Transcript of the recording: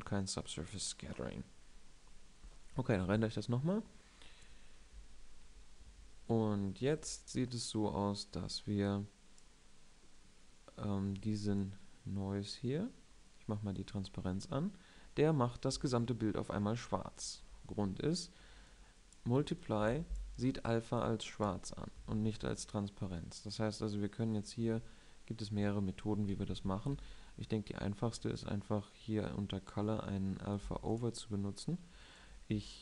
kein Subsurface Scattering. Okay, dann rendere ich das nochmal. Und jetzt sieht es so aus, dass wir diesen Noise hier, ich mache mal die Transparenz an, der macht das gesamte Bild auf einmal schwarz. Grund ist, Multiply sieht Alpha als schwarz an und nicht als Transparenz. Das heißt also, wir können jetzt hier, gibt es mehrere Methoden, wie wir das machen. Ich denke, die einfachste ist einfach hier unter Color einen Alpha Over zu benutzen. Ich